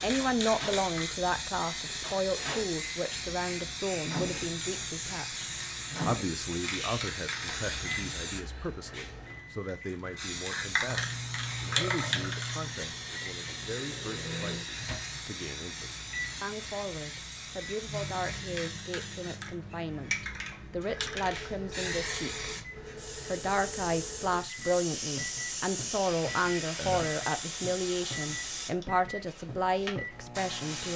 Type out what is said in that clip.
Anyone not belonging to that class of spoilt fools which the Round of Thorn would have been deeply touched. Obviously, the author had contested these ideas purposely, so that they might be more combative. In here we see the content is one of the very first devices to gain interest. Hang forward, her beautiful dark hair escaped from its confinement. The rich blood crimsoned her cheeks. Her dark eyes flashed brilliantly, and sorrow, anger, horror at the humiliation imparted a sublime expression to